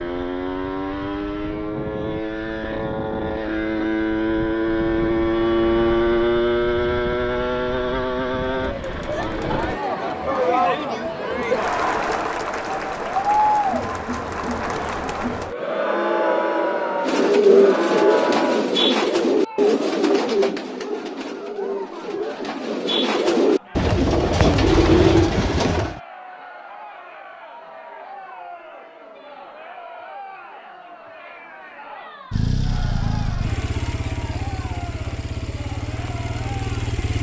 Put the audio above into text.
(no speech)